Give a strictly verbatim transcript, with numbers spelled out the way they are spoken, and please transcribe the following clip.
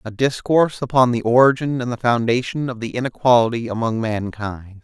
A Discourse upon the Origin and the Foundation of the Inequality among Mankind.